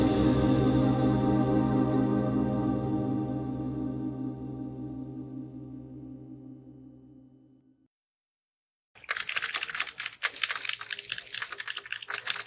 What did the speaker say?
(no speech)